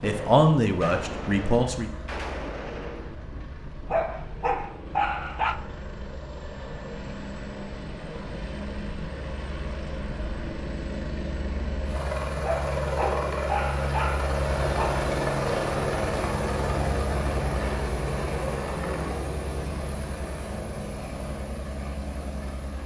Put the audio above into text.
If only rushed, repulse.